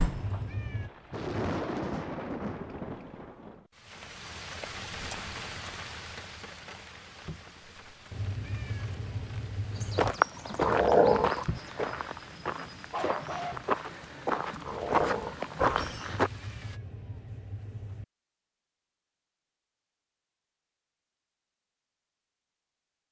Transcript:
(no speech)